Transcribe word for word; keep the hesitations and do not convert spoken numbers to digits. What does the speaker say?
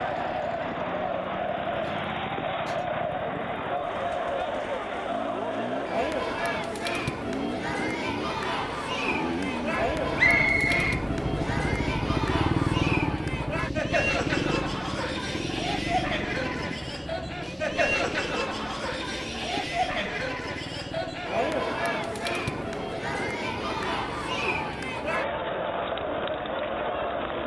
(no speech)